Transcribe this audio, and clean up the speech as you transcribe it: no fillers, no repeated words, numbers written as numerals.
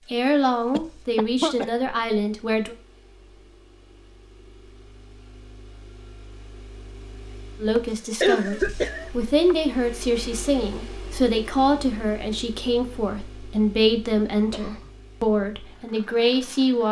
Ere long, they reached another island where Locust discovered. Within they heard Circe singing, so they called to her and she came forth and bade them enter. And the grey sea water